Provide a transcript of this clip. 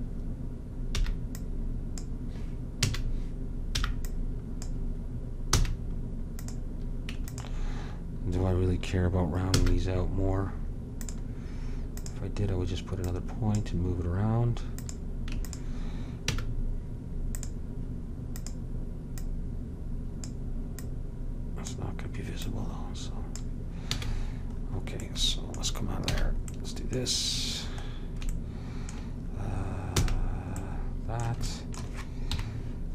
Do I really care about rounding these out more? If I did, I would just put another point and move it around. That's not going to be visible though, so. Okay, so let's come out of there. Let's do this. That.